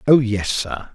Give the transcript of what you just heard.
Oh, yes, sir.